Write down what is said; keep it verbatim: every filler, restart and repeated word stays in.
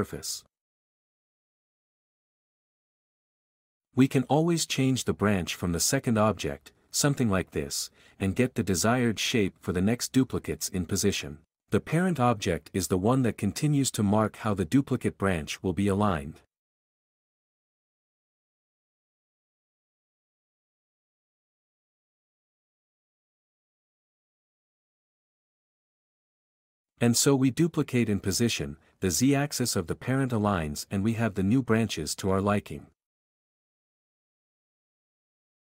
surface. We can always change the branch from the second object, something like this, and get the desired shape for the next duplicates in position. The parent object is the one that continues to mark how the duplicate branch will be aligned. And so we duplicate in position, the z-axis of the parent aligns and we have the new branches to our liking.